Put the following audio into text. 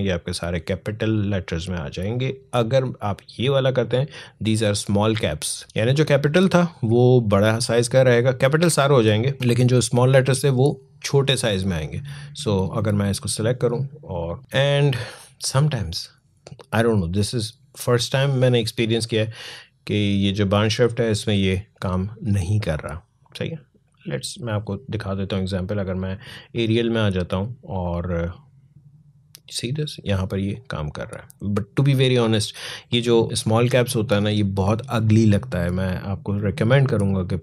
ये आपके सारे कैपिटल लेटर्स में आ जाएंगे। अगर आप ये वाला करते हैं, दीज आर स्मॉल कैप्स, यानी जो कैपिटल था वो बड़ा साइज का रहेगा, कैपिटल सारे हो जाएंगे, लेकिन जो स्मॉल लेटर्स थे वो छोटे साइज में आएंगे। सो अगर मैं इसको सेलेक्ट करूं और and sometimes I don't know, this is first time मैंने एक्सपीरियंस किया है कि ये जो बाउंड शिफ्ट है इसमें ये काम नहीं कर रहा। सही है, मैं आपको दिखा देता हूँ एग्जांपल। अगर मैं एरियल में आ जाता हूँ और सीरियस यहाँ पर ये काम कर रहा है। But to be very honest, ये जो स्मॉल कैप्स होता है ना, ये बहुत अगली लगता है। मैं आपको रिकमेंड करूँगा कि